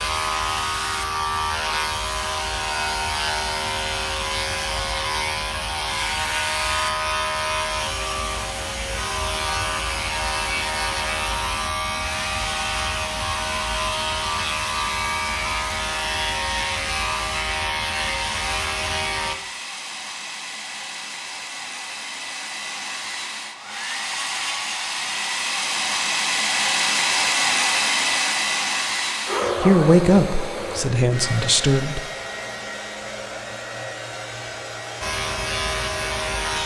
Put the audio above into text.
"Here, wake up," said Hansen, disturbed.